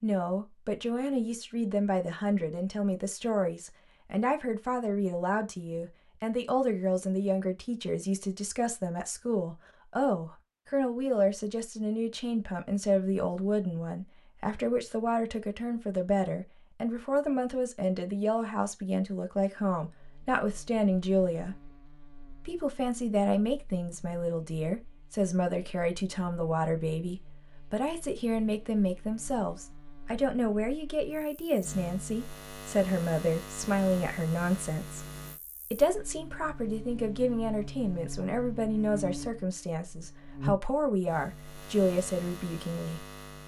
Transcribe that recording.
No, but Joanna used to read them by the 100 and tell me the stories, and I've heard Father read aloud to you, and the older girls and the younger teachers used to discuss them at school. Oh, Colonel Wheeler suggested a new chain pump instead of the old wooden one, after which the water took a turn for the better, and before the month was ended the yellow house began to look like home, notwithstanding Julia. People fancy that I make things, my little dear, says Mother Carey to Tom the water baby, but I sit here and make them make themselves. I don't know where you get your ideas, Nancy, said her mother, smiling at her nonsense. It doesn't seem proper to think of giving entertainments when everybody knows our circumstances, how poor we are, Julia said rebukingly.